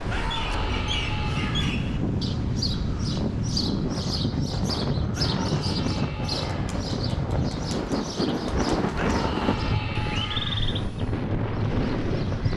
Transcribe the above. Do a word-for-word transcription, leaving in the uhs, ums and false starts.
(no speech)